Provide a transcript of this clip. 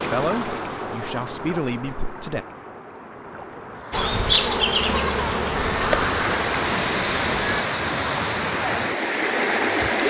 Fellow, you shall speedily be put to death.